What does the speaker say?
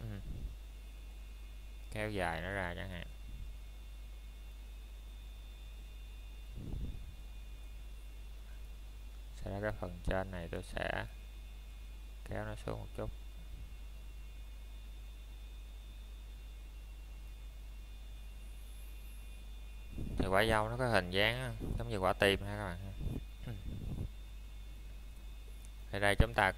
kéo dài nó ra chẳng hạn. Sau đó cái phần trên này tôi sẽ kéo nó xuống một chút. Thì quả dâu nó có hình dáng giống như quả tim ha các bạn. Ở đây chúng ta